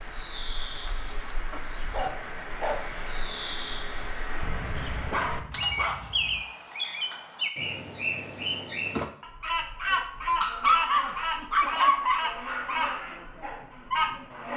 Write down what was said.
(no speech)